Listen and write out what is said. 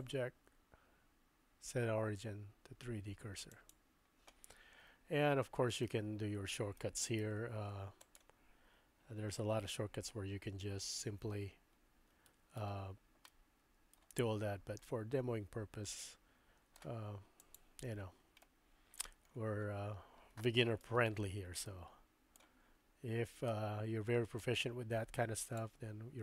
object, set origin to 3D cursor. And of course you can do your shortcuts here. There's a lot of shortcuts where you can just simply do all that, but for demoing purpose, you know, we're beginner friendly here, so if you're very proficient with that kind of stuff, then you're